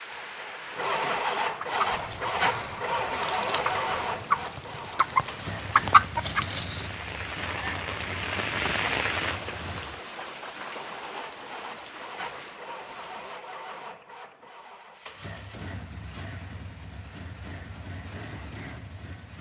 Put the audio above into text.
(no speech)